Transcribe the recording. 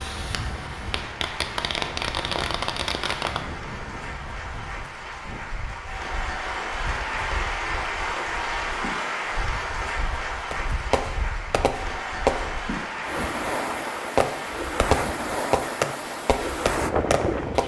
(no speech)